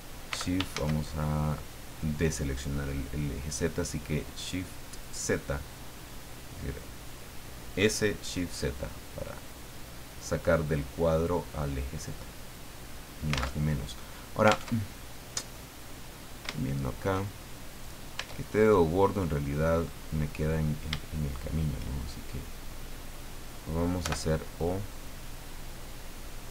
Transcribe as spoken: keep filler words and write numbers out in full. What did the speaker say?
Shift, vamos a deseleccionar el, el eje Z, así que Shift Z, S, Shift Z, para sacar del cuadro al eje Z, ni más ni menos. Ahora, viendo acá, que este dedo gordo en realidad me queda en, en, en el camino, ¿no? Así que lo vamos a hacer O